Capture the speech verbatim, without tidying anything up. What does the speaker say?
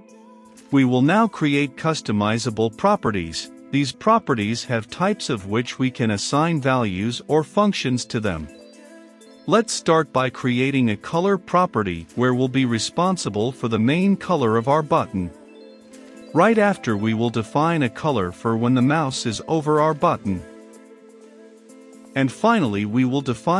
We will now create customizable properties. These properties have types of which we can assign values or functions to them. Let's start by creating a color property where we'll be responsible for the main color of our button. Right after, we will define a color for when the mouse is over our button. And finally, we will define